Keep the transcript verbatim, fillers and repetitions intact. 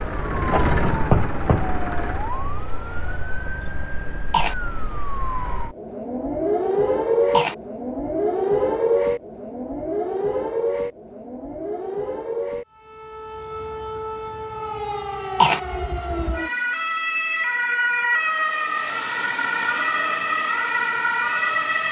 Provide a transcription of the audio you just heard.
(no speech)